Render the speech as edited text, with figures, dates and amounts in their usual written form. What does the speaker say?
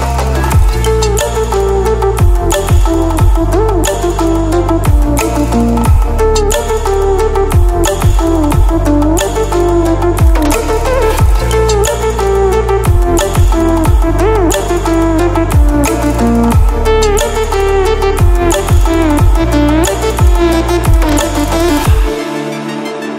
(no speech)